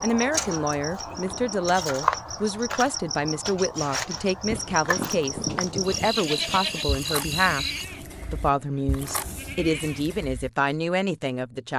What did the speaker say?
An American lawyer, Mr. DeLevel, was requested by Mr. Whitlock to take Miss Cavill's case and do whatever was possible in her behalf. The father mused. "It isn't even as if I knew anything of the child."